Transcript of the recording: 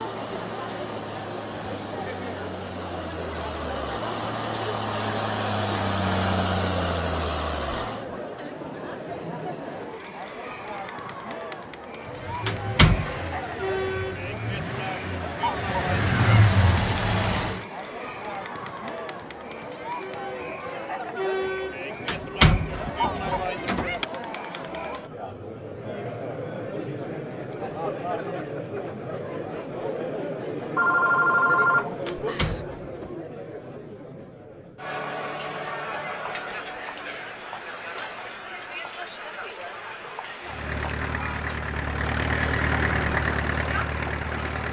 (no speech)